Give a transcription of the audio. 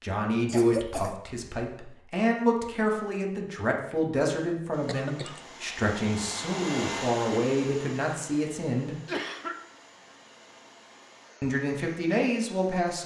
Johnny Dooit puffed his pipe and looked carefully at the dreadful desert in front of them, stretching so far away they could not see its end. 150 days will pass